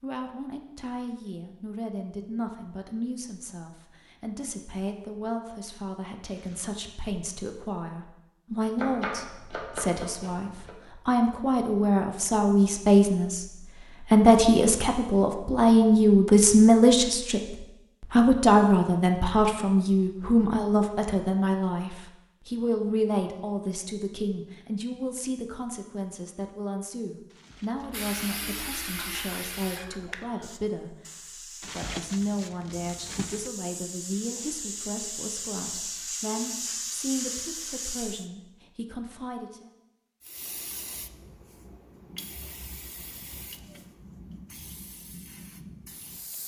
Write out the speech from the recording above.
Throughout one entire year, Noureddin did nothing but amuse himself and dissipate the wealth his father had taken such pains to acquire. "My lord," said his wife, "I am quite aware of Saoui's baseness, and that he is capable of playing you this malicious trick. I would die rather than part from you, whom I love better than my life. He will relate all this to the king, and you will see the consequences that will ensue." Now it was not the custom to show a slave to a private bidder, but as no one dared to disobey the vizier, his request was granted. Then, seeing the beautiful Persian, he confided